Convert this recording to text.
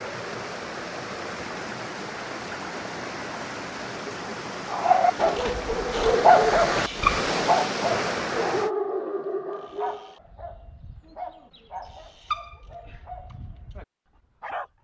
(no speech)